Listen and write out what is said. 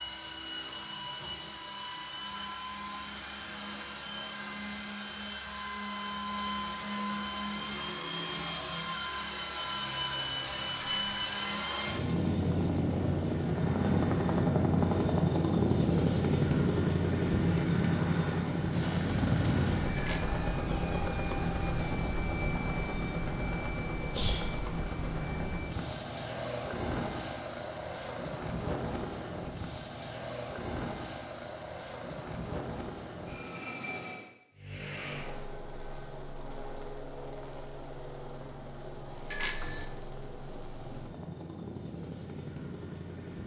(no speech)